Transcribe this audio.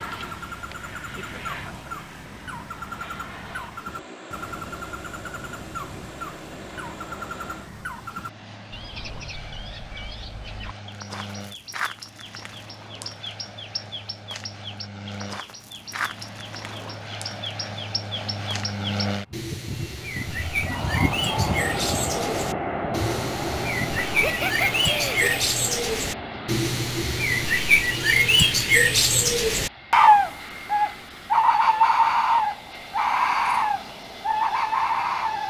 (no speech)